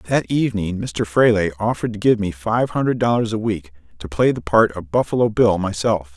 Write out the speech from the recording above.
That evening, Mr. Fraley offered to give me $500 a week to play the part of Buffalo Bill myself.